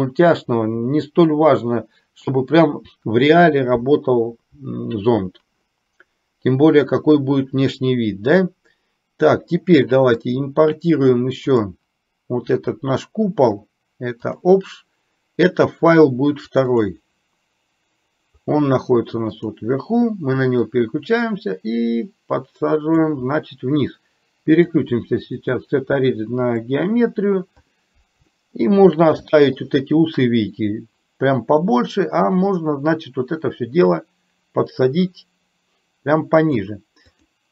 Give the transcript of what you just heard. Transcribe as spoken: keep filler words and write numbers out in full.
мультяшного, не столь важно, чтобы прям в реале работал зонд. Тем более, какой будет внешний вид, да? Так, теперь давайте импортируем еще вот этот наш купол. Это опш. Это файл будет второй. Он находится у нас вот вверху. Мы на него переключаемся и подсаживаем, значит, вниз. Переключимся сейчас с этой резать на геометрию. И можно оставить вот эти усы, видите, прям побольше. А можно, значит, вот это все дело подсадить прям пониже.